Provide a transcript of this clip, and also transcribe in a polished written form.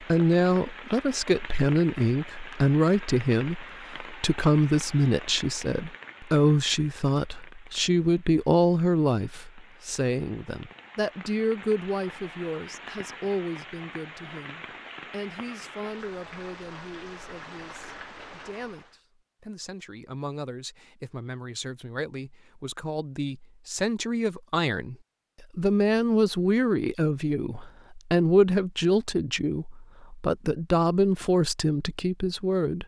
And now let us get pen and ink and write to him to come this minute, she said. Oh, she thought, she would be all her life saying them. That dear good wife of yours has always been good to him, and he's fonder of her than he is of his. Damn it. 10th century, among others, if my memory serves me rightly, was called the Century of Iron. The man was weary of you, and would have jilted you, but that Dobbin forced him to keep his word.